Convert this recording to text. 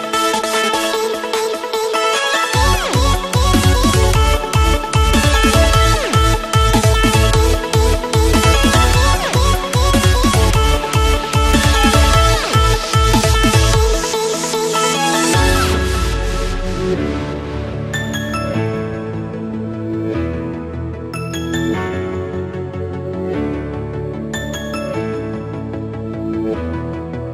(no speech)